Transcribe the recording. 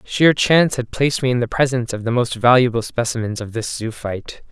Sheer chance had placed me in the presence of the most valuable specimens of this zoophyte.